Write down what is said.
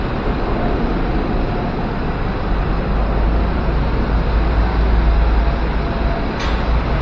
(no speech)